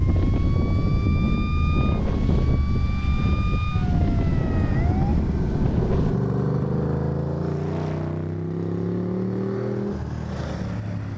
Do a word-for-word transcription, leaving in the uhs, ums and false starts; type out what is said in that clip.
(no speech)